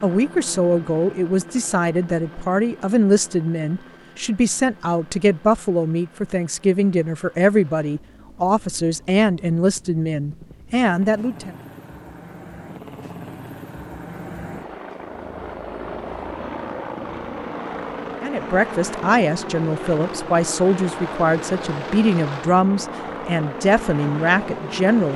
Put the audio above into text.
A week or so ago, it was decided that a party of enlisted men should be sent out to get buffalo meat for Thanksgiving dinner for everybody, officers and enlisted men, and that Lieutenant... And at breakfast, I asked General Phillips why soldiers required such a beating of drums and deafening racket generally.